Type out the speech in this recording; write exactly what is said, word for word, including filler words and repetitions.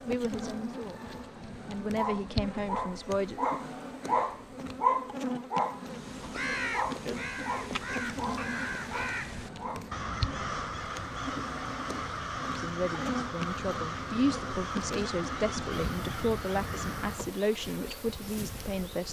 We were his own thought, and whenever he came home from his voyage... readiness for any trouble. We used the mosquitoes desperately and deplored the lack of some acid lotion which would have eased the pain of their